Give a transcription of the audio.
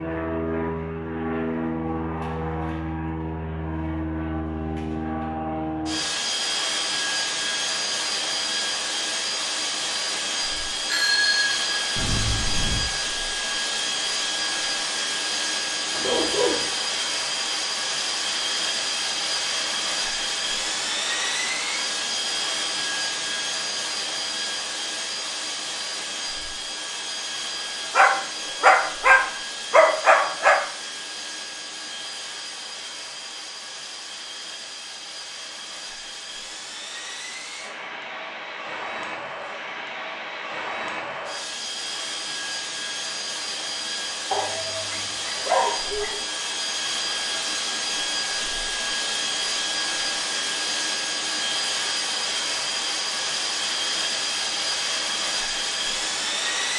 (no speech)